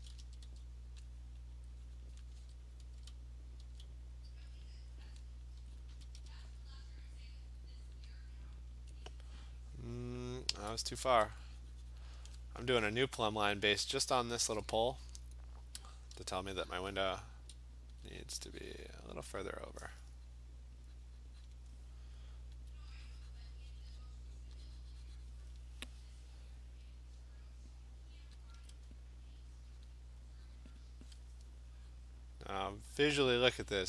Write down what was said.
That was too far. I'm doing a new plumb line based just on this little pole to tell me that my window needs to be a little further over. Visually look at this.